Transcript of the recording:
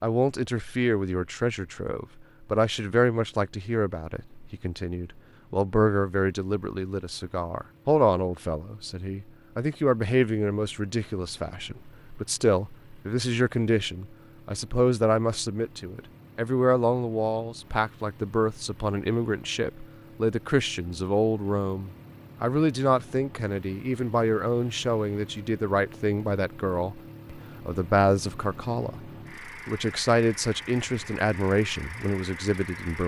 I won't interfere with your treasure trove, but I should very much like to hear about it, he continued, while Burger very deliberately lit a cigar. Hold on, old fellow, said he. I think you are behaving in a most ridiculous fashion, but still, if this is your condition, I suppose that I must submit to it. Everywhere along the walls, packed like the berths upon an immigrant ship, lay the Christians of old Rome. I really do not think, Kennedy, even by your own showing that you did the right thing by that girl of the Baths of Carcalla, which excited such interest and admiration when it was exhibited in Berlin.